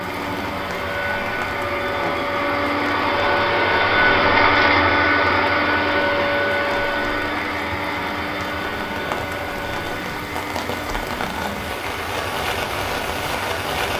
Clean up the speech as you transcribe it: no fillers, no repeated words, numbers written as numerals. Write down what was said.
(no speech)